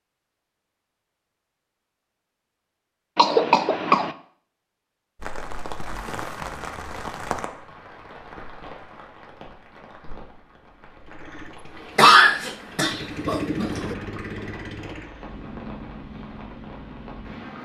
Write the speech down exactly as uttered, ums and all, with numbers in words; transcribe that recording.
(no speech)